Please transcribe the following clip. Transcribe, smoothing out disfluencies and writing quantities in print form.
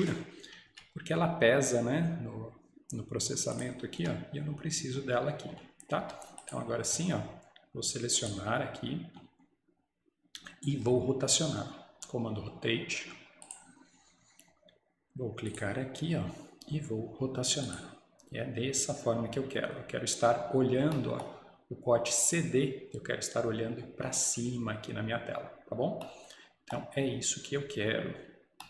porque ela pesa, né, no processamento aqui, ó, e eu não preciso dela aqui, tá? Então agora sim, ó, vou selecionar aqui e vou rotacionar. Comando Rotate. Vou clicar aqui, ó, e vou rotacionar. E é dessa forma que eu quero. Eu quero estar olhando, ó, o corte CD, eu quero estar olhando para cima aqui na minha tela, tá bom? Então é isso que eu quero.